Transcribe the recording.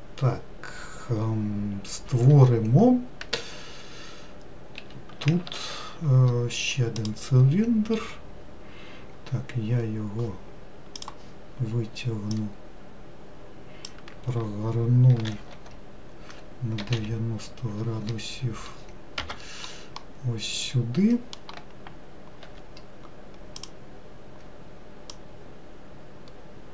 Так, створимо тут ще один циліндр. Так, я його витягну, прогорну на 90 градусів ось сюди.